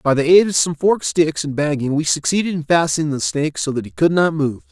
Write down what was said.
By the aid of some forked sticks and bagging, we succeeded in fastening the snake so that he could not move.